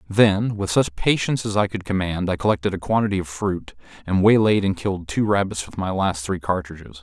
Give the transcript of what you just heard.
Then, with such patience as I could command, I collected a quantity of fruit, and waylaid and killed 2 rabbits with my last 3 cartridges.